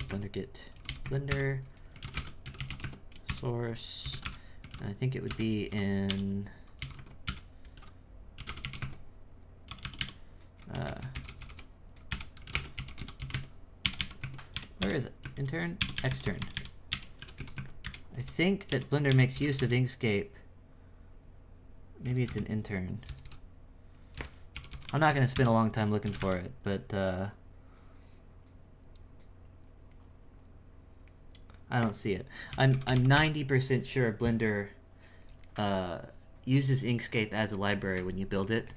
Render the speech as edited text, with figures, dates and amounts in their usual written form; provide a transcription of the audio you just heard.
blender git blender source, and I think it would be in where is it? Intern? Extern. I think that Blender makes use of Inkscape. Maybe it's an intern. I'm not going to spend a long time looking for it, but I don't see it. I'm 90% sure Blender uses Inkscape as a library when you build it.